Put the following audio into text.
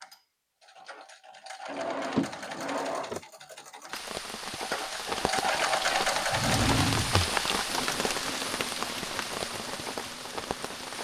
(no speech)